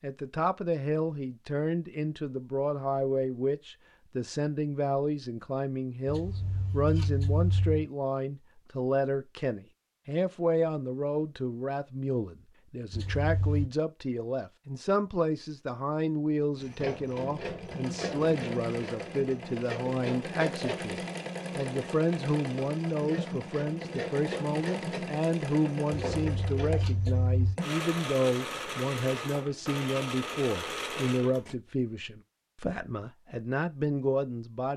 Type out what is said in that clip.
At the top of the hill he turned into the broad highway which, descending valleys and climbing hills, runs in one straight line to Letterkenny. Halfway on the road to Rathmullen, there's a track leads up to your left. In some places the hind wheels are taken off and sledge runners are fitted to the hind axle tree. Of the friends whom one knows for friends the first moment, and whom one seems to recognize even though one has never seen them before, interrupted Feversham. Fatma had not been Gordon's body